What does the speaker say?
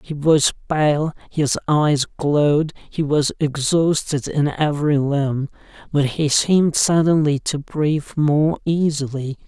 He was pale, his eyes glowed, he was exhausted in every limb, but he seemed suddenly to breathe more easily.